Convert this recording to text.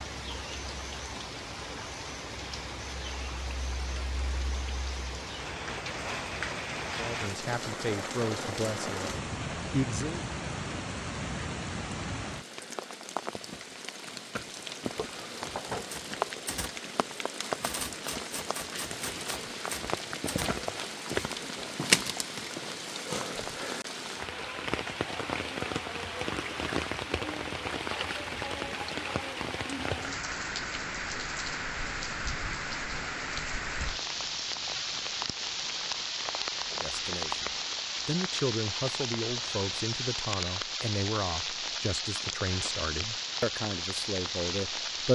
Walter's happy face rose to bless you. You deserve it. Then the children hustled the old folks into the tonneau, and they were off, just as the train started. They're kind of a slaveholder, but